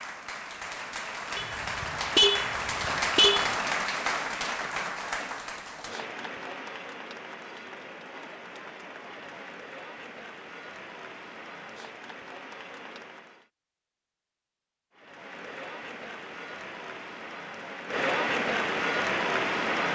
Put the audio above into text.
(no speech)